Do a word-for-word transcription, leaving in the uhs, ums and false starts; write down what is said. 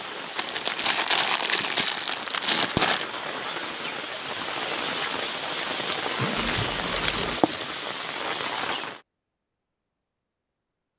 (no speech)